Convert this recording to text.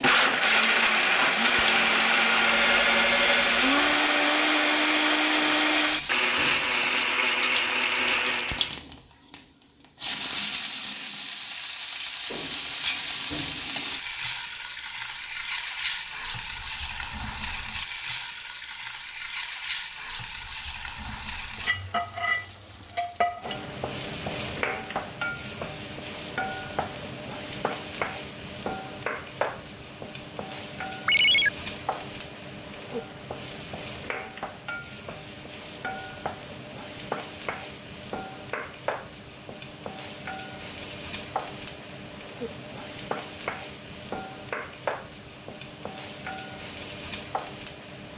(no speech)